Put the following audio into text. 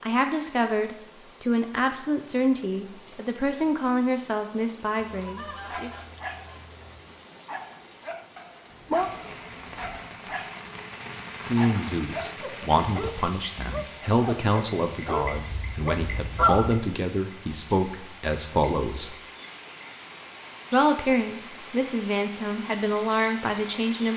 I have discovered to an absolute certainty that the person calling herself Miss Bygrave Seeing Zeus wanting to punish them, held a council of the gods, and when he had called them together, he spoke as follows. To all appearance, Mrs. Vanstone had been alarmed by the change in